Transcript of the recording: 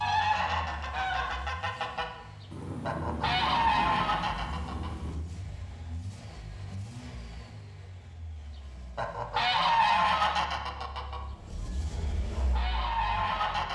(no speech)